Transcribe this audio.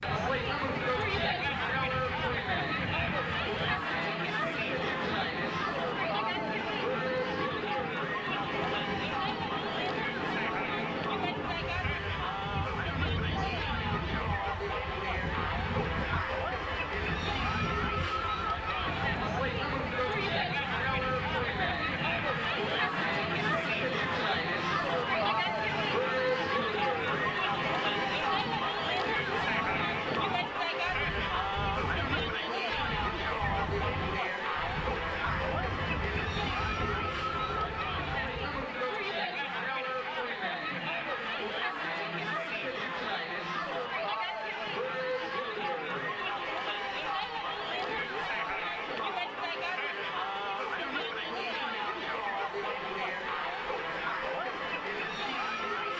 (no speech)